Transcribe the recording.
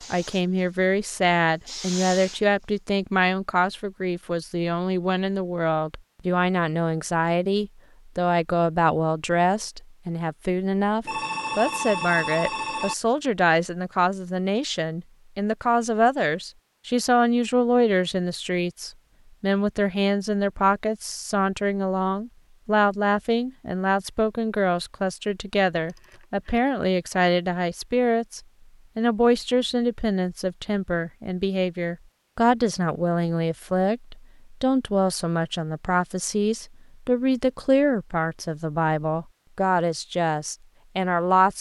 I came here very sad, and rather too apt to think my own cause for grief was the only one in the world. Do I not know anxiety, though I go about well dressed, and have food enough? But, said Margaret, a soldier dies in the cause of the nation, in the cause of others. She saw unusual loiterers in the streets, men with their hands in their pockets sauntering along, loud laughing, and loud-spoken girls clustered together, apparently excited to high spirits, and a boisterous independence of temper and behavior. God does not willingly afflict. Don't dwell so much on the prophecies, but read the clearer parts of the Bible. God is just, and our lots